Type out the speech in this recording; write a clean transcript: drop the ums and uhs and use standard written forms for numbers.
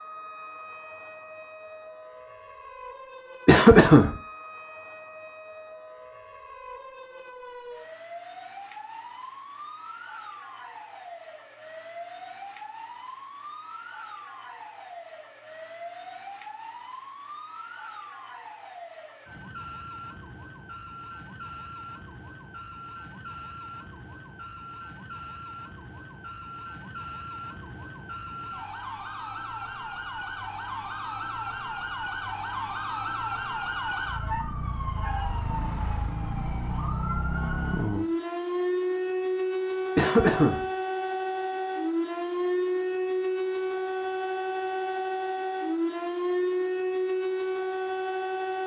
(no speech)